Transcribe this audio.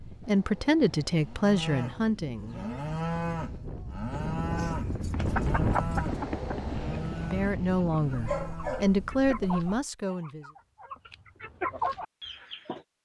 and pretended to take pleasure in hunting. Bear it no longer, and declared that he must go and visit.